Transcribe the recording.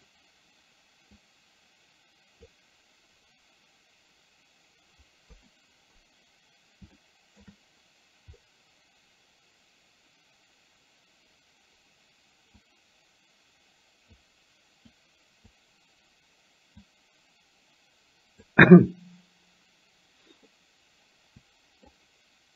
(no speech)